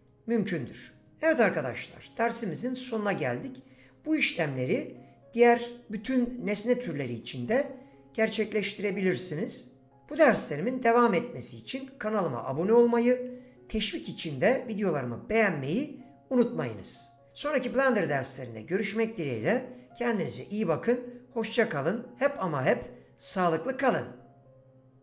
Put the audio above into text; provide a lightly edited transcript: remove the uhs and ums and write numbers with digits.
mümkündür. Evet arkadaşlar, dersimizin sonuna geldik. Bu işlemleri diğer bütün nesne türleri için de gerçekleştirebilirsiniz. Bu derslerimin devam etmesi için kanalıma abone olmayı, teşvik için de videolarımı beğenmeyi unutmayınız. Sonraki Blender derslerinde görüşmek dileğiyle kendinize iyi bakın, hoşça kalın, hep ama hep sağlıklı kalın.